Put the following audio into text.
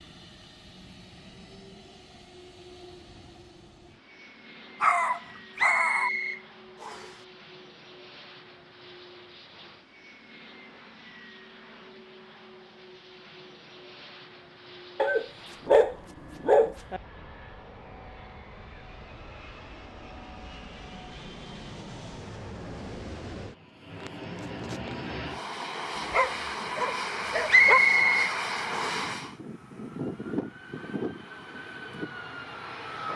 (no speech)